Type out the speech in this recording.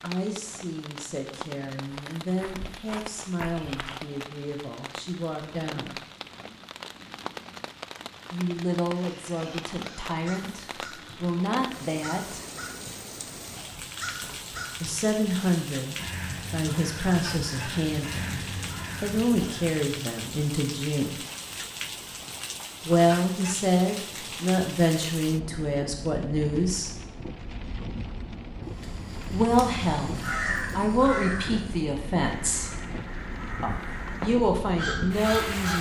"I see," said Karen, and then, half smiling to be agreeable, she walked on. "You little exorbitant tyrant. Well, not that." The 700, by his process of canting, had only carried them into June. "Well," he said, not venturing to ask what news. "Well, hell, I won't repeat the offense. You will find it no easy